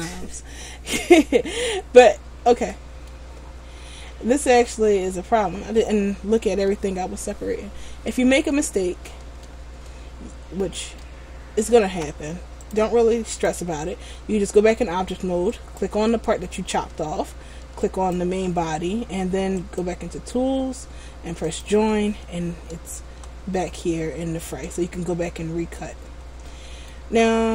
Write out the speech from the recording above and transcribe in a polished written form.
But okay, this actually is a problem. I didn't look at everything I was separating. If you make a mistake, which is gonna happen, don't really stress about it. You just go back in object mode, click on the part that you chopped off, click on the main body, and then go back into tools and press join, and it's back here in the fray, so you can go back and recut. Now